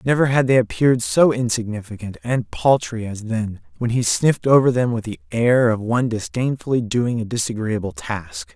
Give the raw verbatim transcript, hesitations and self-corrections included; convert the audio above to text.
Never had they appeared so insignificant and paltry as then, when he sniffed over them with the air of one disdainfully doing a disagreeable task.